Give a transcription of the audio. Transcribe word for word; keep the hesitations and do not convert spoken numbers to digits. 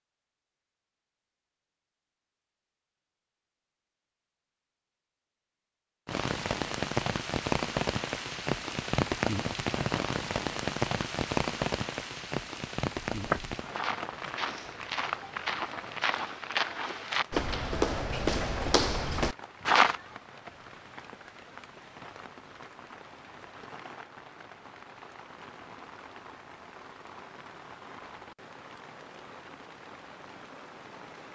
(no speech)